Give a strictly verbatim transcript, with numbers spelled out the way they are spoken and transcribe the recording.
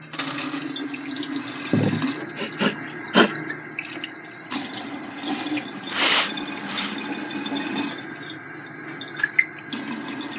(no speech)